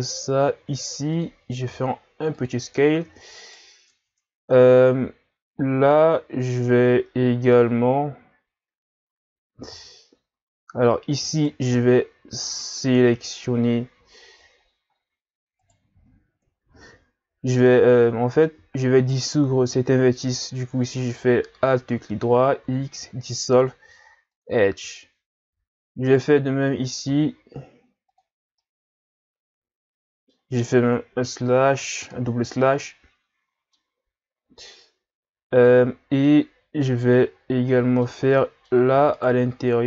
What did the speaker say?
Ça ici, je fais un petit scale. Là, je vais également... Alors ici, je vais sélectionner... Je vais en fait, je vais dissoudre cet invertice. Du coup, ici, je fais Alt, clic droit, X, dissolve, Edge. Je vais faire de même ici. J'ai fait un slash, un double slash. Et je vais également faire là à l'intérieur.